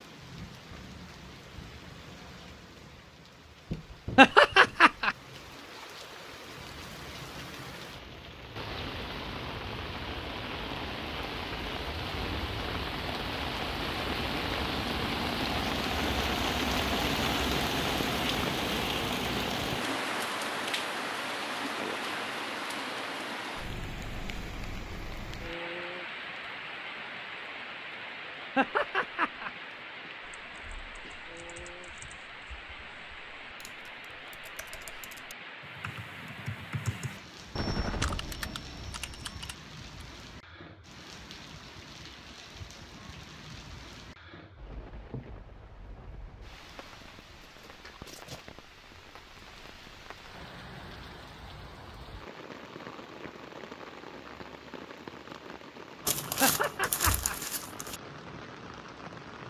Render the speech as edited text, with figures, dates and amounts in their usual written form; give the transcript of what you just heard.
(no speech)